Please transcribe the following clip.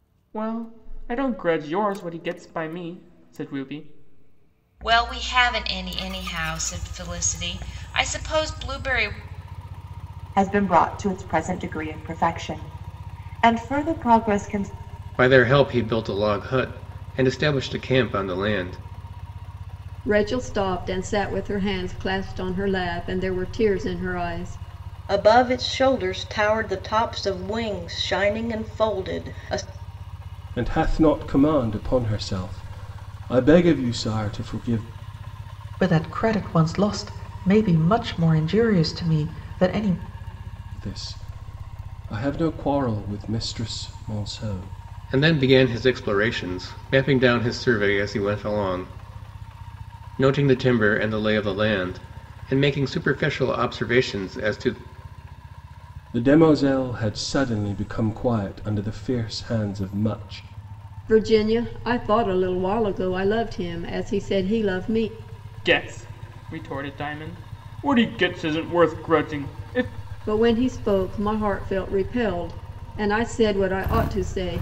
Well, I don't grudge yours what he gets by me, said Ruby. Well, we haven't any anyhow, said Felicity. I suppose Blueberry has been brought to its present degree of perfection, and further progress can... By their help he built a log hut and established a camp on the land. Rachel stopped and sat with her hands clasped on her lap, and there were tears in her eyes. Above its shoulders towered the tops of wings, shining and folded. And hath not command upon herself. I beg of you, sire, to forgive. But that credit once lost may be much more injurious to me than any... This. I have no quarrel with Mistress Monceux. And then began his explorations, mapping down his survey as he went along, noting the timber and the lay of the land, and making superficial observations as to... The demoiselle had suddenly become quiet under the fierce hands of Much. Virginia, I thought a little while ago I loved him, as he said he loved me. Gets, retorted Diamond. What he gets isn't worth grudging. But when he spoke, my heart felt repelled, and I said what I ought to say.